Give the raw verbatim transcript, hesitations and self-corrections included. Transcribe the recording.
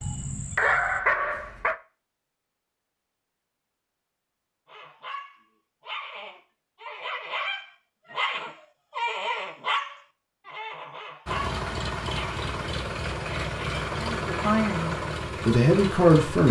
Did a heavy card first.